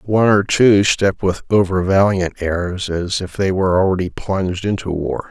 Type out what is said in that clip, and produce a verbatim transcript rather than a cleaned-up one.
One or two step with over-valiant airs, as if they were already plunged into war.